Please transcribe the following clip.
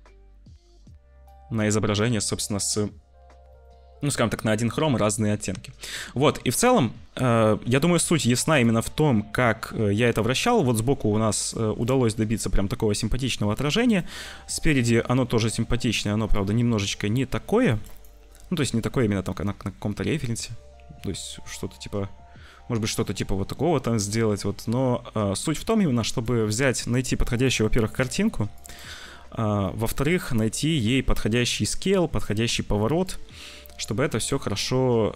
на изображение, собственно, с, ну, скажем так, на один хром разные оттенки. Вот, и в целом, я думаю, суть ясна именно в том, как я это вращал. Вот сбоку у нас удалось добиться прям такого симпатичного отражения. Спереди оно тоже симпатичное, оно, правда, немножечко не такое. Ну, то есть не такое именно там на каком-то референсе. То есть что-то типа... Может быть, что-то типа вот такого там сделать, вот. Но суть в том именно, чтобы найти подходящую, во-первых, картинку, во-вторых, найти ей подходящий скейл, подходящий поворот, чтобы это все хорошо